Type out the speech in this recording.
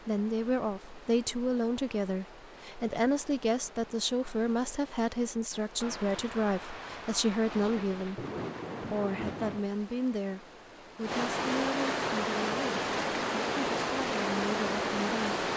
Then they were off, they two alone together, and Annesley guessed that the chauffeur must have had his instructions where to drive, as she heard none given. Or had that man been there? Would he steal away through the alley? He was hardly in the neighbourhood then.